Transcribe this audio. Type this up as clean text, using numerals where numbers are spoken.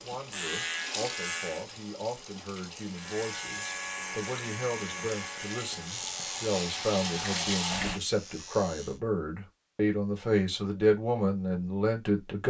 Wanderer also thought he often heard human voices, but when he held his breath to listen, he always found it had been the deceptive cry of a bird. He laid on the face of the dead woman and lent it to